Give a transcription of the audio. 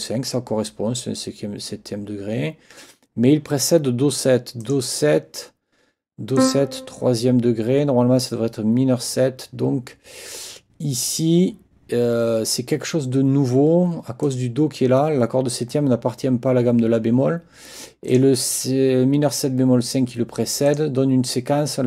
5, ça correspond, c'est un 7e degré. Mais il précède Do7. Do7, 3e degré. Normalement, ça devrait être mineur 7. Donc, ici, c'est quelque chose de nouveau à cause du Do qui est là. L'accord de 7e n'appartient pas à la gamme de La bémol. Et le mineur 7 bémol 5 qui le précède donne une séquence.